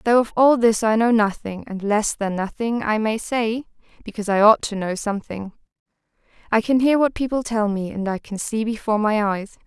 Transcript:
Though of all this I know nothing, and less than nothing I may say, because I ought to know something. I can hear what people tell me, and I can see before my eyes.